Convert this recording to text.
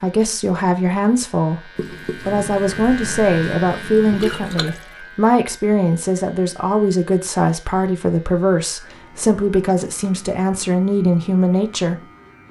I guess you'll have your hands full. But as I was going to say about feeling differently, my experience is that there's always a good-sized party for the perverse, simply because it seems to answer a need in human nature.